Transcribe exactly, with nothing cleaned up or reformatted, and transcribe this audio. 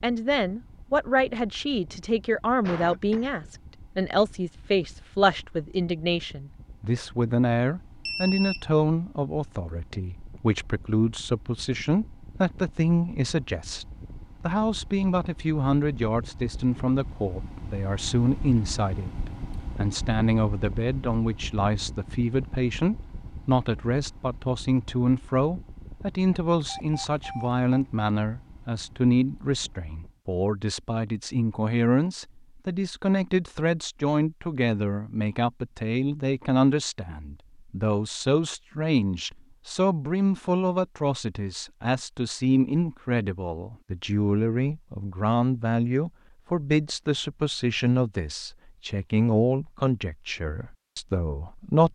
And then, what right had she to take your arm without being asked? And Elsie's face flushed with indignation. This with an air and in a tone of authority, which precludes supposition that the thing is a jest. The house being but a few hundred yards distant from the court, they are soon inside it, and standing over the bed on which lies the fevered patient, not at rest but tossing to and fro, at intervals in such violent manner as to need restraint. For, despite its incoherence, the disconnected threads joined together make up a tale they can understand, though so strange, so brimful of atrocities as to seem incredible. The jewellery of grand value forbids the supposition of this, checking all conjecture, though not